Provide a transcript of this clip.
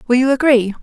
Will you agree?